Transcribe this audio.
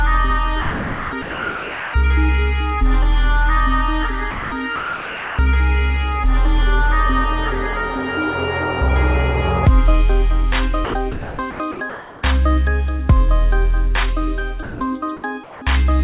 (no speech)